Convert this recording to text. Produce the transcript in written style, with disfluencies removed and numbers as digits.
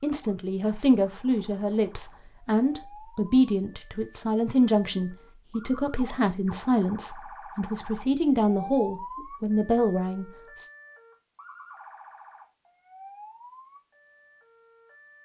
Instantly her finger flew to her lips, and, obedient to its silent injunction, he took up his hat in silence and was proceeding down the hall when the bell rang.